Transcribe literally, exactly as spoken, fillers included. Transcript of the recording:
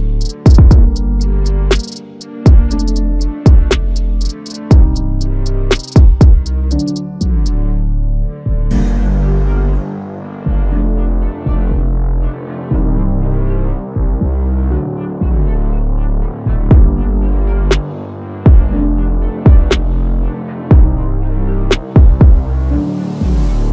(no speech)